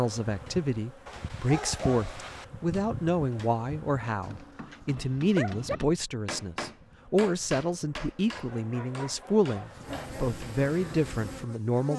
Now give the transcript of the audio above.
of activity, breaks forth, without knowing why or how, into meaningless boisterousness, or settles into equally meaningless fooling, both very different from the normal